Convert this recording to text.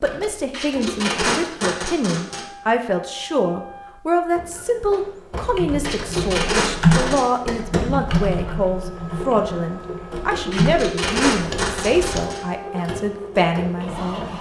But Mr. Higginson's political opinion, I felt sure, were of that simple, communistic sort which the law in its blunt way calls fraudulent. I should never be using it to say so, I answered, fanning myself.